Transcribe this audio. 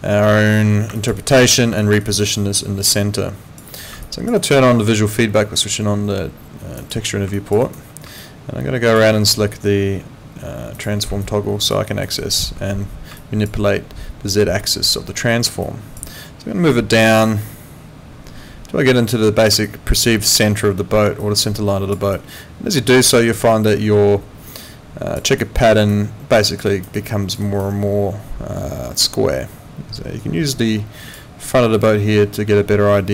our own interpretation and reposition this in the center. So I'm going to turn on the visual feedback by switching on the texture in a viewport, and I'm going to go around and select the transform toggle so I can access and manipulate the z-axis of the transform. So I'm going to move it down till I get into the basic perceived center of the boat, or the center line of the boat. And as you do so, you'll find that your checkered pattern basically becomes more and more square. So you can use the front of the boat here to get a better idea